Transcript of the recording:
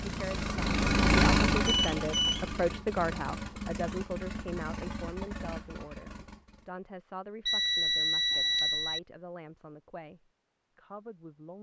Lieutenant Scott, the officers descended, approached the guardhouse. A dozen soldiers came out and formed themselves in order. Dantes saw the reflection of their muskets by the light of the lamps on the quay. Covered with long